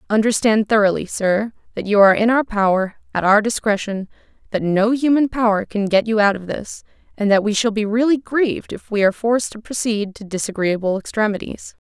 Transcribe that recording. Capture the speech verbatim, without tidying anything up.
Understand thoroughly, sir, that you are in our power, at our discretion, that no human power can get you out of this, and that we shall be really grieved if we are forced to proceed to disagreeable extremities.